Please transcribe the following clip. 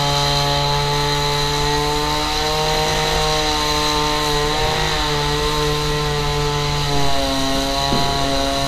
(no speech)